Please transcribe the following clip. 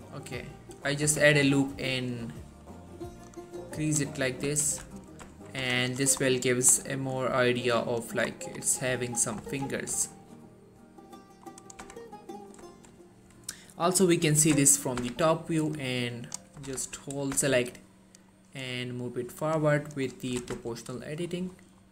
Okay, I just add a loop and crease it like this, and this will gives a more idea of like it's having some fingers. Also we can see this from the top view, and just hold select and move it forward with the proportional editing.